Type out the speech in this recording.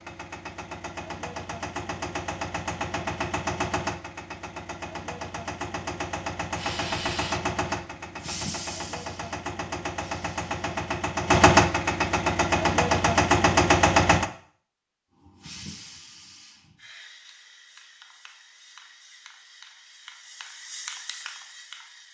(no speech)